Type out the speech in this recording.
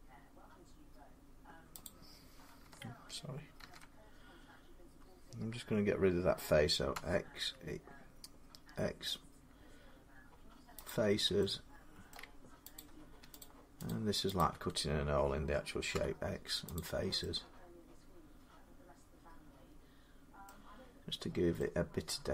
Sorry. I'm just going to get rid of that face. So X faces, and this is like cutting an hole in the actual shape X and faces, just to give it a bit of